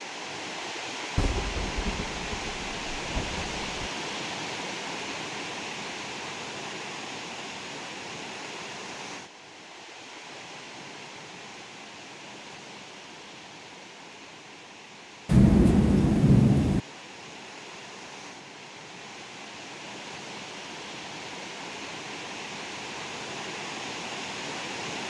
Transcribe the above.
(no speech)